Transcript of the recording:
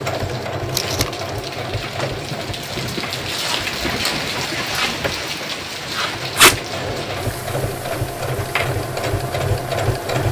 (no speech)